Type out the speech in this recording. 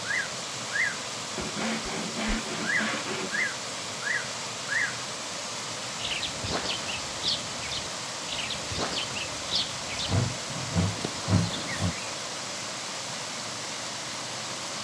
(no speech)